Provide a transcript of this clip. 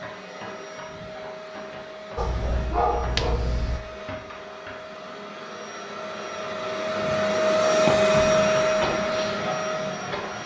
(no speech)